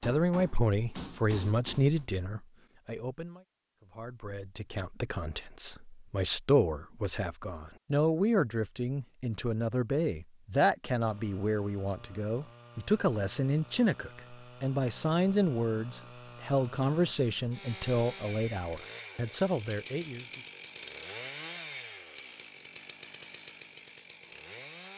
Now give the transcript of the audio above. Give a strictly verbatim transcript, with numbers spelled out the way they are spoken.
Tethering my pony for his much-needed dinner, I opened my pack of hard bread to count the contents. My store was half gone. No, we are drifting into another bay. That cannot be where we want to go. We took a lesson in Chinook, and by signs and words held conversation until a late hour. I had settled there eight years before.